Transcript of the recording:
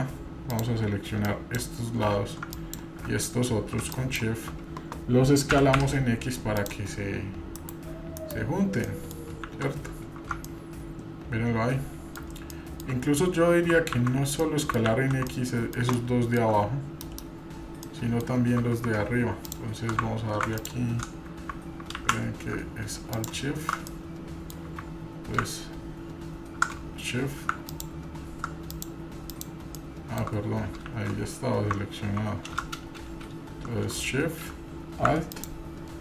Vamos a seleccionar estos lados y estos otros con Shift. Los escalamos en X para que se junten, ¿cierto? Mírenlo ahí. Incluso yo diría que no solo escalar en X esos dos de abajo, sino también los de arriba. Entonces vamos a darle aquí, ven que es Alt Shift, pues Shift, perdón, ahí ya estaba seleccionado. Entonces Shift, Alt